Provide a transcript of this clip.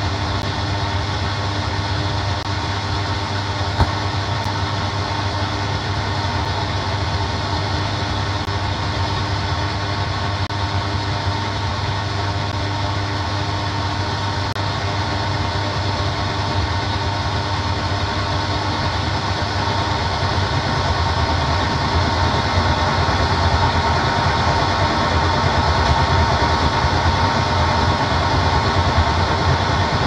(no speech)